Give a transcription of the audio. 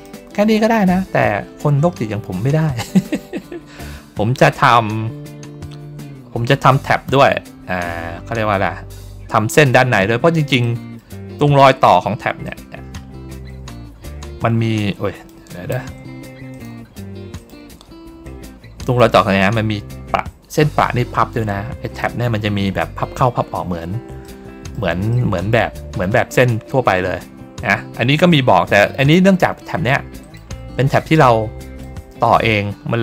แค่นี้ก็ได้นะแต่คนโรคจิตอย่างผมไม่ได้ ผมจะทำแท็บด้วยเขาเรียกว่าอะไรทำเส้นด้านในด้วยเพราะจริงๆตรงรอยต่อของแท็บเนี่ยมันมีโอ้ยเดี๋ยวตรงรอยต่อของนี้มันมีเส้นปะนี่พับด้วยนะไอ้แท็บเนี่ยมันจะมีแบบพับเข้าพับออกเหมือนแบบเส้นทั่วไปเลยนะอันนี้ก็มีบอกแต่อันนี้เนื่องจากแท็บเนี่ยเป็นแท็บที่เราต่อเองมัน